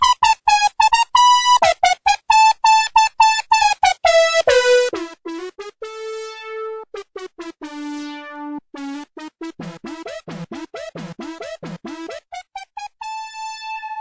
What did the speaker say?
(no speech)